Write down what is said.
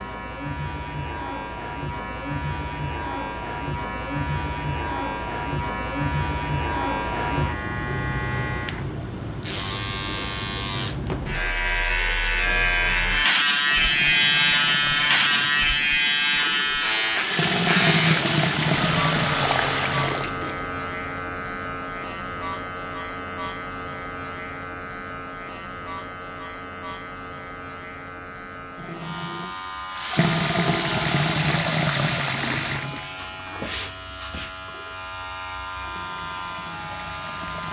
(no speech)